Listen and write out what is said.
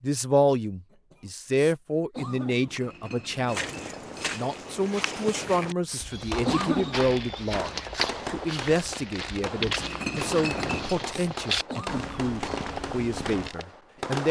This volume is therefore in the nature of a challenge, not so much to astronomers as to the educated world at large, to investigate the evidence for so potential a conclusion for his paper, and